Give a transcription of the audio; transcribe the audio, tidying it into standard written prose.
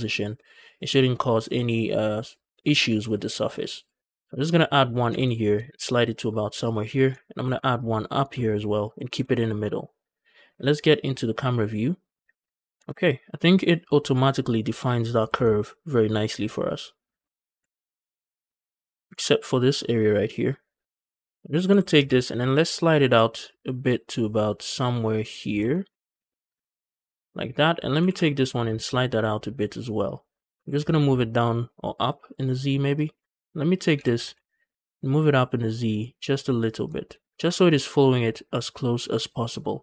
position, it shouldn't cause any issues with the surface. I'm just going to add one in here, slide it to about somewhere here, and I'm going to add one up here as well and keep it in the middle. And let's get into the camera view. Okay, I think it automatically defines that curve very nicely for us, except for this area right here. I'm just going to take this and then let's slide it out a bit to about somewhere here, like that. And let me take this one and slide that out a bit as well. I'm just going to move it down or up in the Z maybe. Let me take this and move it up in the Z just a little bit, just so it is following it as close as possible.